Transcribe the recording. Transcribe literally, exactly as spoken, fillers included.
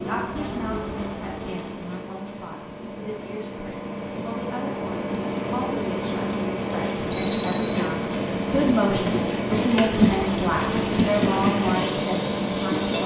The officers now explained that dancing on one spot to his ears were, while the other horses also was shot to his right and every now good motions, looking at the men black, their long white heads.